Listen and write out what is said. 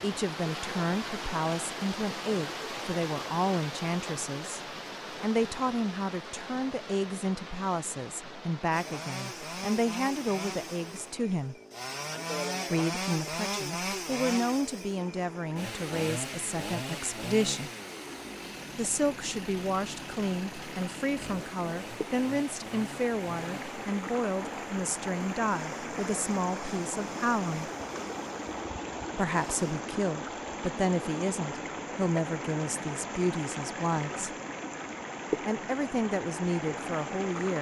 Each of them turned the palace into an egg, for they were all enchantresses, and they taught him how to turn the eggs into palaces and back again, and they handed over the eggs to him. Reed and McCutcheon, who were known to be endeavoring to raise a second expedition. The silk should be washed clean and free from color, then rinsed in fair water and boiled in the string dye with a small piece of alum. Perhaps he'll be killed, but then if he isn't, he'll never give us these beauties as wives. And everything that was needed for a whole year